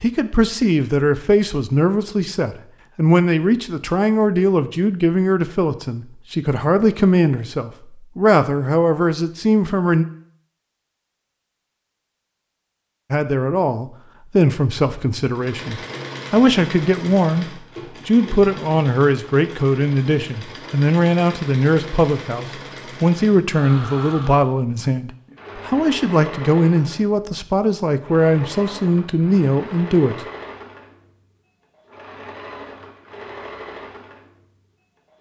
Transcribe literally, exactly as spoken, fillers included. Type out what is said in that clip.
He could perceive that her face was nervously set, and when they reached the trying ordeal of Jude giving her to Phillotson, she could hardly command herself. Rather, however, as it seemed from her had there at all, than from self-consideration. "I wish I could get warm." Jude put on her his great coat in addition, and then ran out to the nearest public house, whence he returned with a little bottle in his hand. "How I should like to go in and see what the spot is like where I am so soon to kneel and do it."